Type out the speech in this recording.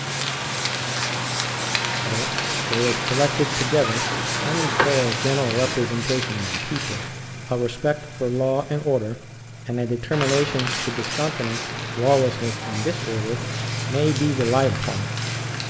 They are collected together and called general representation of the people, a respect for law and order, and a determination to discountenance lawlessness and disorder may be relied upon.